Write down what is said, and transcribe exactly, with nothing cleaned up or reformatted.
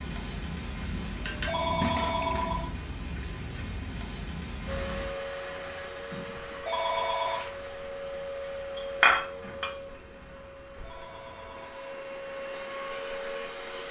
(no speech)